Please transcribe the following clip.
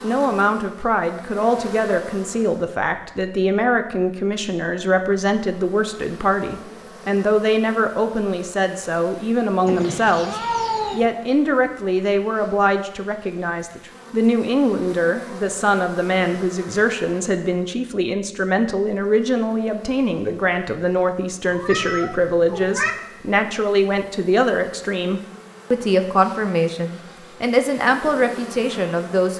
No amount of pride could altogether conceal the fact that the American commissioners represented the worsted party, and though they never openly said so, even among themselves, yet indirectly they were obliged to recognize the truth. The New Englander, the son of the man whose exertions had been chiefly instrumental in originally obtaining the grant of the northeastern fishery privileges, naturally went to the other extreme of confirmation, and is an ample refutation of those